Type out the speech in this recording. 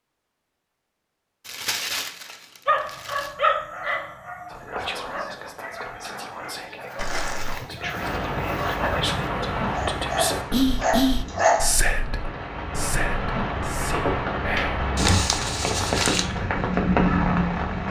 (no speech)